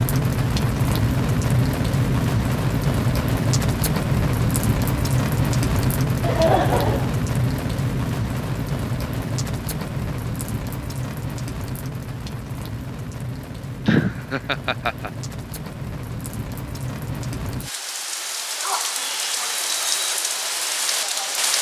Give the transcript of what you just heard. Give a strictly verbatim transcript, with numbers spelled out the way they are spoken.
(no speech)